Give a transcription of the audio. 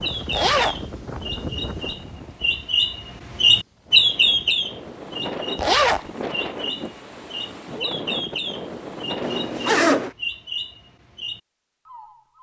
(no speech)